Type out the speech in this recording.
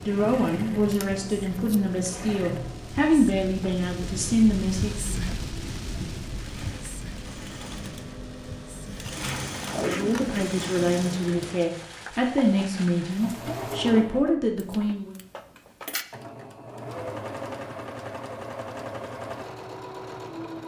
De Rohan was arrested and put in the Bastille, having barely been able to send the message. Of all the papers relating to the affair, at their next meeting, she reported that the Queen would...